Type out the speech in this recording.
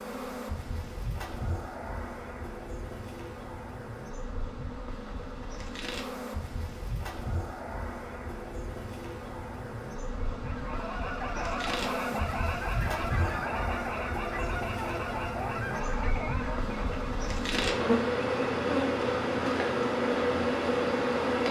(no speech)